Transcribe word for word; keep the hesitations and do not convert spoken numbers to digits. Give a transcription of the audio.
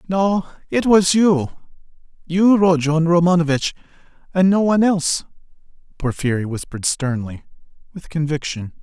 No, it was you. You, Rodion Romanovich, and no one else, Porfiry whispered sternly, with conviction.